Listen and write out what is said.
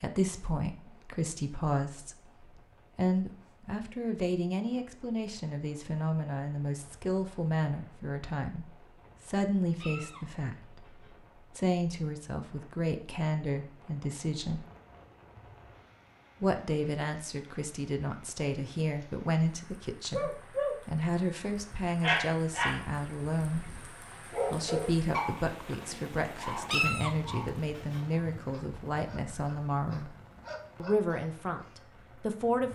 At this point, Christie paused, and after evading any explanation of these phenomena in the most skillful manner for a time, suddenly faced the fact, saying to herself with great candor and decision. What David answered Christie did not stay to hear, but went into the kitchen and had her first pang of jealousy out alone, while she beat up the buckwheats for breakfast with an energy that made them miracles of lightness on the morrow. The river in front, the fort of